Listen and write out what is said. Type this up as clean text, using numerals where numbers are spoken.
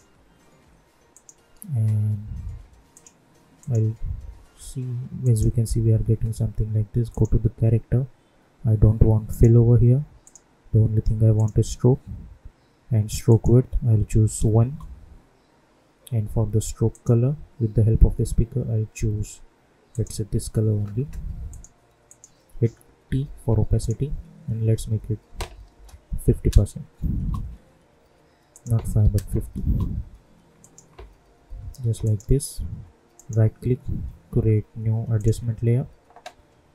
and I'll see, as we can see, we are getting something like this. Go to the character. I don't want fill over here. The only thing I want is stroke, and stroke width I'll choose 1, and for the stroke color, with the help of the speaker, I'll choose, let's say, this color only. Hit T for opacity, and let's make it 50%, not 5 but 50, just like this. Right click, create new adjustment layer,